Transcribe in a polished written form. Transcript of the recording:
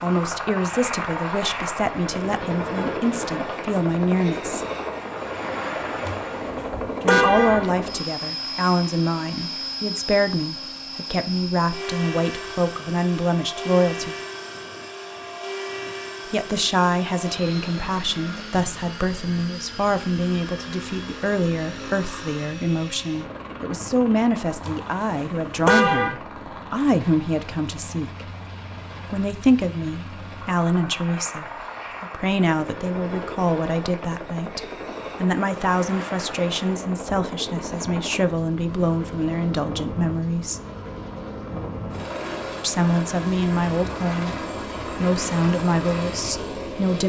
Almost irresistibly the wish beset me to let them for an instant feel my nearness. During all our life together, Alan's and mine, he had spared me, had kept me wrapped in the white cloak of an unblemished loyalty. Yet the shy, hesitating compassion that thus had birth in me was far from being able to defeat the earlier, earthlier emotion. It was so manifestly I who had drawn him, I whom he had come to seek. When they think of me, Alan and Teresa, I pray now that they will recall what I did that night, and that my 1,000 frustrations and selfishnesses may shrivel and be blown from their indulgent memories. No semblance of me in my old home, no sound of my voice, no